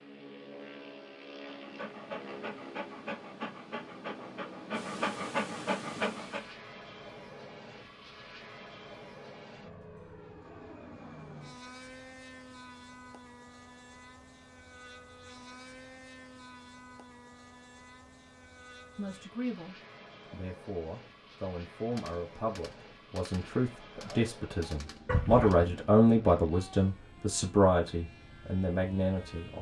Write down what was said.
Most agreeable. Therefore, though in form a republic, was in truth a despotism, moderated only by the wisdom, the sobriety, and the magnanimity of